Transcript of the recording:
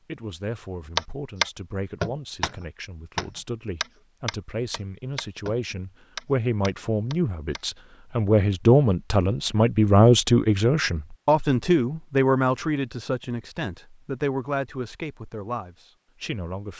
It was therefore of importance to break at once his connection with Lord Studley, and to place him in a situation where he might form new habits, and where his dormant talents might be roused to exertion. Often, too, they were maltreated to such an extent that they were glad to escape with their lives. She no longer